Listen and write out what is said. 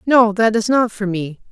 No, that is not for me.